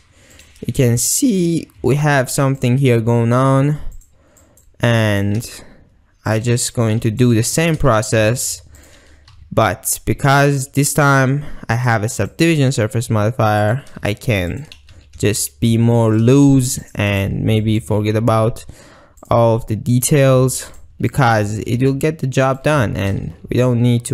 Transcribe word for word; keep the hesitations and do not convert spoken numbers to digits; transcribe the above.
You can see we have something here going on, and I just going to do the same process, but because this time I have a subdivision surface modifier, I can just be more loose and maybe forget about all of the details, because it will get the job done and we don't need to